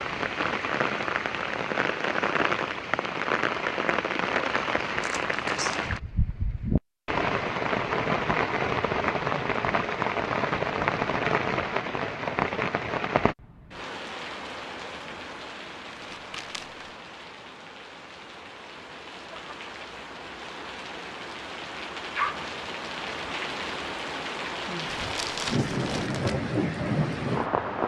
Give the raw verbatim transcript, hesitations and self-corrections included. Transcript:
(no speech)